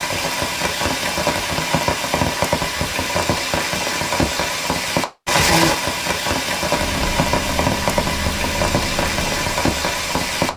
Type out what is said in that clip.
(no speech)